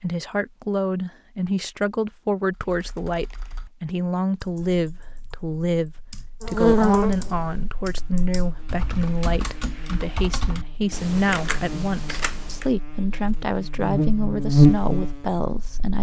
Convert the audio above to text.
and his heart glowed, and he struggled forward towards the light, and he longed to live, to go on and on towards the new beckoning light, and to hasten now, at once. Sleep and dreamt I was driving over the snow with bells, and I